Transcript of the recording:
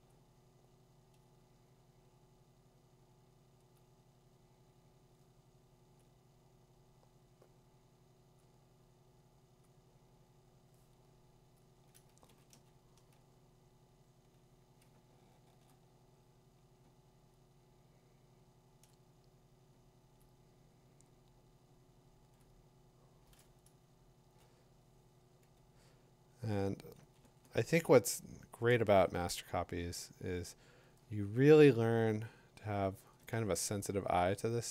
And I think what's great about master copies is you really learn to have kind of a sensitive eye to this